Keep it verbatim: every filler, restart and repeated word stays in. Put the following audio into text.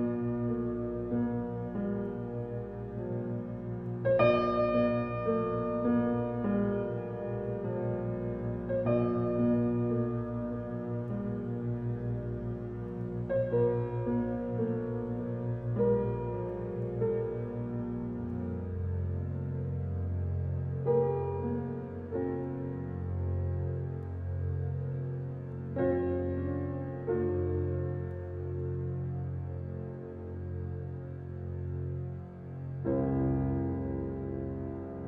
(no speech)